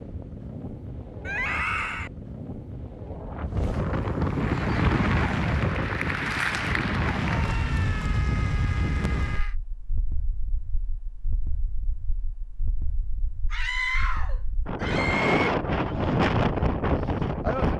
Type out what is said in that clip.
(no speech)